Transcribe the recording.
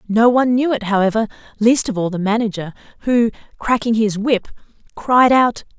No one knew it, however, least of all the manager, who, cracking his whip, cried out,